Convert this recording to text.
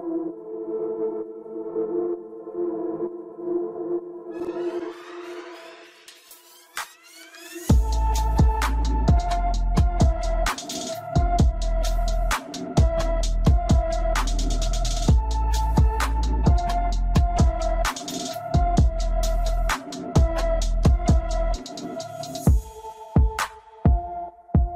(no speech)